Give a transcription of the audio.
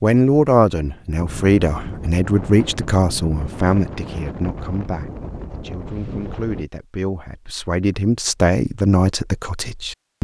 When Lord Arden and Elfrida and Edward reached the castle and found that Dickie had not come back, the children concluded that Bill had persuaded him to stay the night at the cottage.